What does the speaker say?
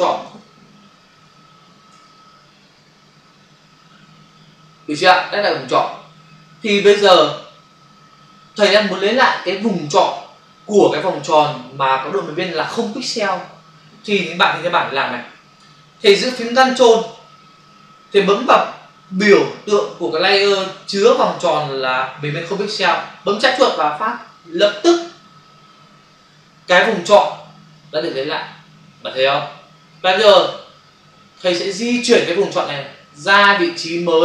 Được chưa ạ? Đây là vùng trọ. Thì bây giờ thầy em muốn lấy lại cái vùng trọ của cái vòng tròn mà có độ nối biên là 0 pixel. Thì các bạn làm này. Thầy giữ phím Ctrl, thầy bấm vào biểu tượng của cái layer chứa vòng tròn là bên 0 pixel, bấm trái chuột và phát, lập tức cái vùng trọ đã được lấy lại. Bạn thấy không? Và bây giờ thầy sẽ di chuyển cái vùng trọ này ra vị trí mới